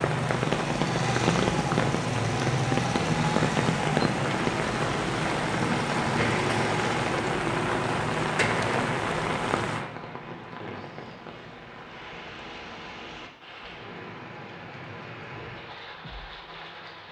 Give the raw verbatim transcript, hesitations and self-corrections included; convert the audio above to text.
(no speech)